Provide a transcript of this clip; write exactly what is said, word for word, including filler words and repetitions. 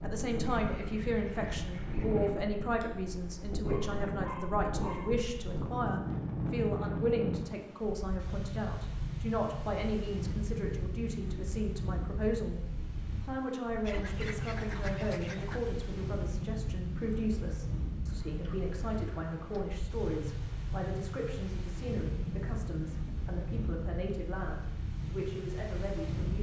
At the same time, if you fear infection, or for any private reasons into which I have neither the right nor the wish to inquire, feel unwilling to take the course I have pointed out, do not by any means consider it your duty to accede to my proposal. The plan which I arranged for discovering her abode in accordance with your brother's suggestion proved useless, as he had been excited by her Cornish stories, by the descriptions of the scenery, the customs, and the people of her native land, to which he was ever ready to amuse